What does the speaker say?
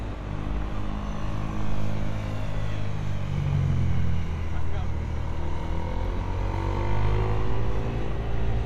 (no speech)